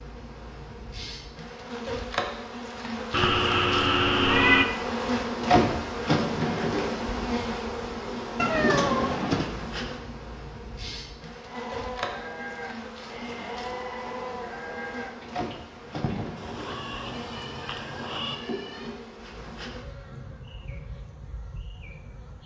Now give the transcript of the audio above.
(no speech)